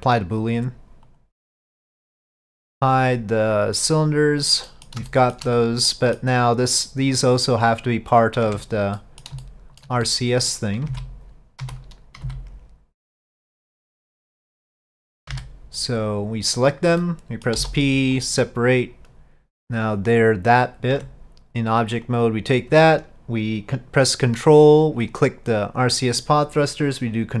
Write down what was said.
apply the Boolean. Hide the cylinders. We've got those, but now these also have to be part of the RCS thing. So we select them, we press P, separate. Now they're that bit. In object mode, we take that, we press Control, we click the RCS pod thrusters, we do